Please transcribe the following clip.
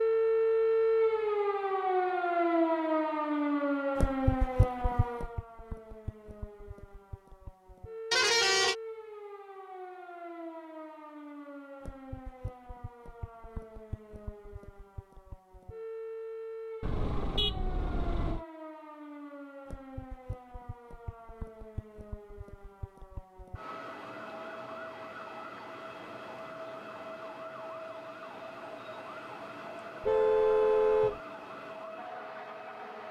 (no speech)